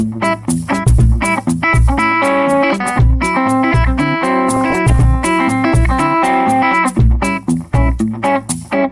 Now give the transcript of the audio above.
(no speech)